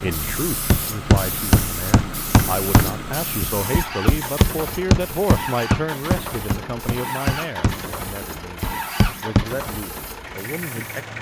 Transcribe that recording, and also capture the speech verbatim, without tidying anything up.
"In truth," replied he young man, "I would not pass you so hastily, but for fear that horse might turn restive in the company of my mare." Was let loose. A woman with